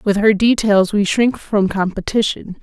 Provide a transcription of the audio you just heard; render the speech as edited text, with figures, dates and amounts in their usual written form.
With her details, we shrink from competition.